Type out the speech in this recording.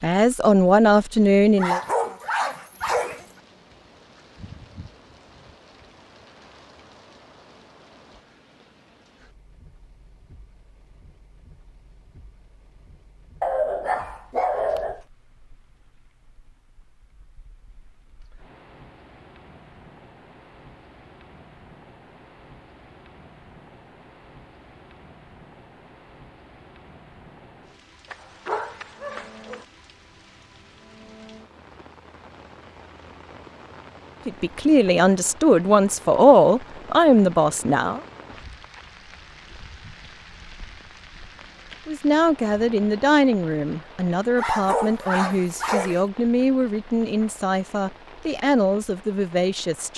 As on one afternoon in it be clearly understood once for all, I am the boss now. It was now gathered in the dining room, another apartment on whose physiognomy were written in cipher the annals of the vivacious